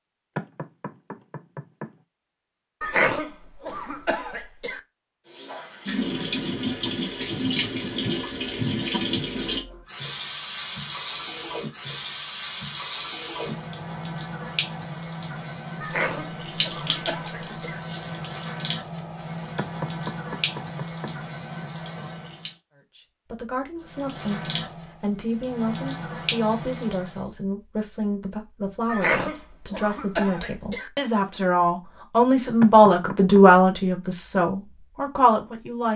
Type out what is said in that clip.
But the garden was lovely, and tea being open, we all busied ourselves in riffling the flower beds to dress the dinner table. It is, after all, only symbolic of the duality of the soul, or call it what you like.